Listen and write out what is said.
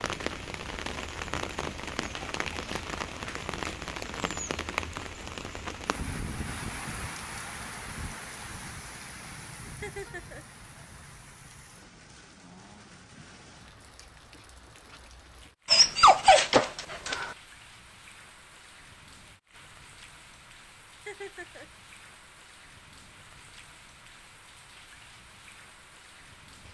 (no speech)